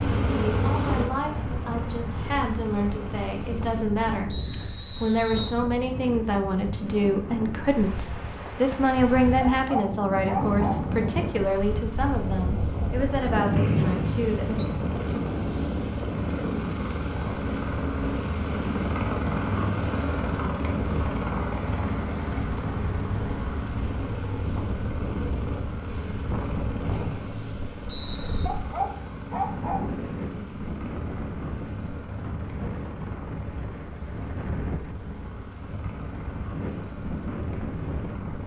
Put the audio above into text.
All my life, I've just had to learn to say it doesn't matter, when there were so many things I wanted to do and couldn't. This money will bring them happiness, all right, of course, particularly to some of them. It was at about this time, too, that...